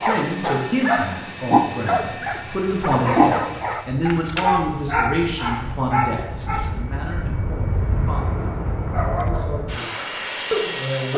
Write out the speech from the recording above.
King took his hand off the ground, put it upon his head, and then went on with his oration upon death, in the manner and form of